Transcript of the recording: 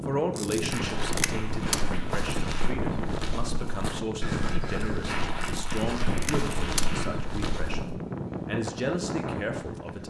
For all relationships tainted with repression and freedom must become sources of degeneracy, the strong will oppose such repression, and is jealously careful of its